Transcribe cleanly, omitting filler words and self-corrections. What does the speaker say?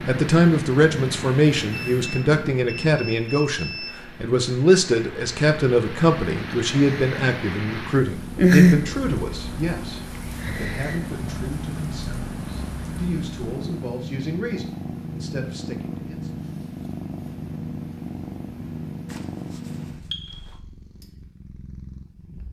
At the time of the regiment's formation, he was conducting an academy in Goshen and was enlisted as captain of a company which he had been active in recruiting. He had been true to us, yes, but they hadn't been true to themselves. To use tools involves using reason instead of sticking to instinct.